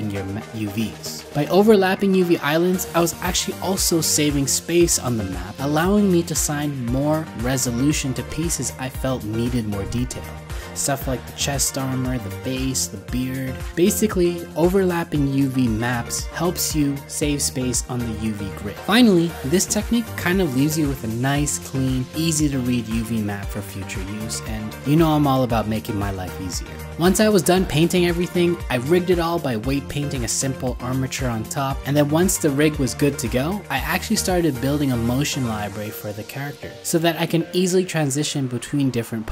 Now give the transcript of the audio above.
your UVs. By overlapping UV islands, I was actually also saving space on the map, allowing me to assign more resolution to pieces I felt needed more detail. Stuff like the chest armor, the base, the beard. Basically, overlapping UV maps helps you save space on the UV grid. Finally, this technique kind of leaves you with a nice, clean, easy to read UV map for future use, and you know I'm all about making my life easier. Once I was done painting everything, I rigged it all by weight painting a simple armature on top, and then once the rig was good to go, I actually started building a motion library for the character so that I can easily transition between different